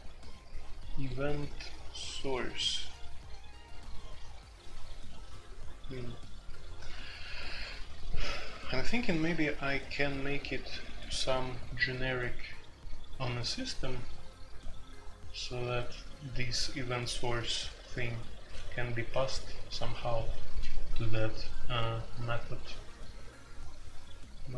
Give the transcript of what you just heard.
Event source. I'm thinking maybe I can make it some generic on the system so that this event source thing can be passed somehow to that method.